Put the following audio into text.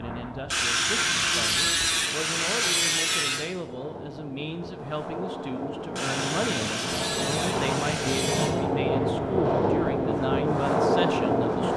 an industrial systems funding was in order to make it available as a means of helping the students to earn money so that they might be able to remain in school during the 9-month session of the